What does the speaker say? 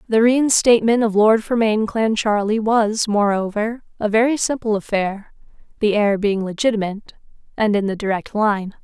The reinstatement of Lord Fermain Clancharlie was, moreover, a very simple affair, the heir being legitimate, and in the direct line.